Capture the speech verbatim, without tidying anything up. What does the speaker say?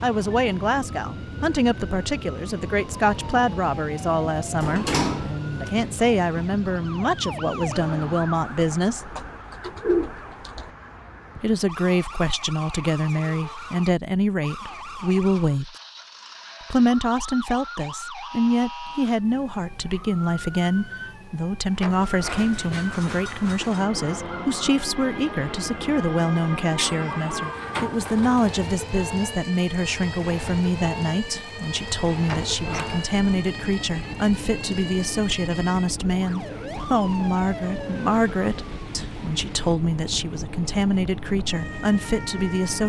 I was away in Glasgow, hunting up the particulars of the great Scotch plaid robberies all last summer, and I can't say I remember much of what was done in the Wilmot business. It is a grave question altogether, Mary, and at any rate, we will wait. Clement Austin felt this, and yet he had no heart to begin life again, though tempting offers came to him from great commercial houses, whose chiefs were eager to secure the well-known cashier of Messer. It was the knowledge of this business that made her shrink away from me that night, when she told me that she was a contaminated creature, unfit to be the associate of an honest man. Oh, Margaret, Margaret, when she told me that she was a contaminated creature, unfit to be the associate